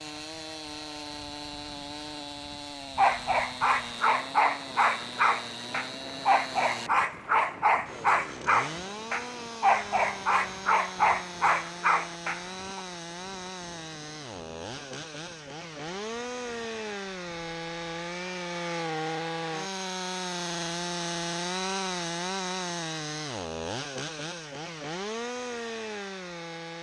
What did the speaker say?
(no speech)